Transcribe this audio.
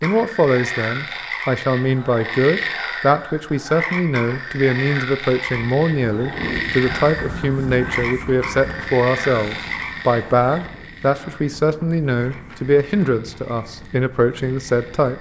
In what follows, then, I shall mean by good that which we certainly know to be a means of approaching more nearly to the type of human nature which we have set before ourselves; by bad, that which we certainly know to be a hindrance to us in approaching the said type.